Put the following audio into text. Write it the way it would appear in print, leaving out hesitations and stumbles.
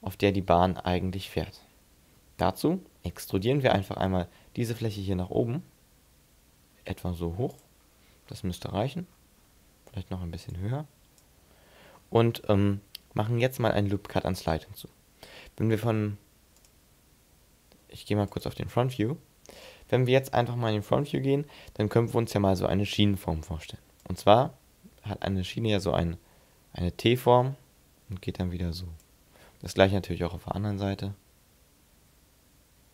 auf der die Bahn eigentlich fährt. Dazu extrudieren wir einfach einmal diese Fläche hier nach oben, etwa so hoch, das müsste reichen, vielleicht noch ein bisschen höher, und machen jetzt mal einen Loop Cut an Slide hinzu. Wenn wir ich gehe mal kurz auf den Front View, wenn wir jetzt einfach mal in den Front View gehen, dann können wir uns ja mal so eine Schienenform vorstellen. Und zwar hat eine Schiene ja so eine T-Form und geht dann wieder so. Das gleiche natürlich auch auf der anderen Seite.